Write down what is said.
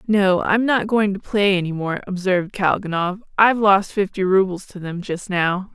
No, I'm not going to play anymore, observed Kalganov. I've lost 50 rubles to them just now.